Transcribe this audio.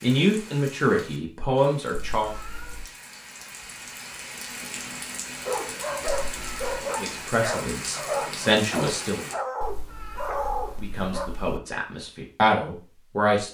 In youth and maturity, poems are expressive, sensuous still becomes the poet's atmosphere. Where I